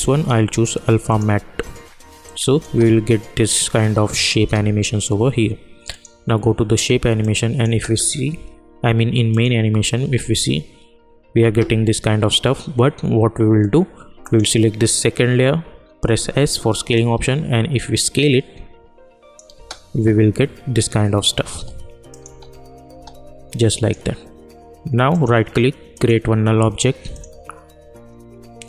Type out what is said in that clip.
one I'll choose alpha matte. So we will get this kind of shape animations over here. Now go to the shape animation, and if we see, I mean in main animation, if we see, we are getting this kind of stuff. But what we will do, we will select this second layer, press S for scaling option, and if we scale it, we will get this kind of stuff, just like that. Now right click, create one null object,